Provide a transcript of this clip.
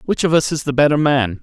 Which of us is the better man?